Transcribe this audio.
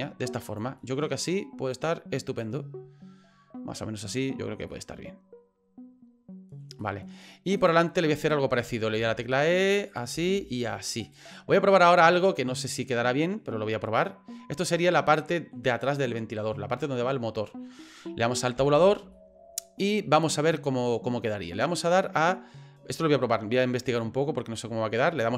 de esta forma. Yo creo que así puede estar estupendo. Más o menos así, yo creo que puede estar bien. Vale, y por delante le voy a hacer algo parecido. Le voy a dar la tecla E, así y así. Voy a probar ahora algo que no sé si quedará bien, pero lo voy a probar. Esto sería la parte de atrás del ventilador, la parte donde va el motor. Le damos al tabulador y vamos a ver cómo quedaría. Le vamos a dar a... Esto lo voy a probar, voy a investigar un poco porque no sé cómo va a quedar. Le damos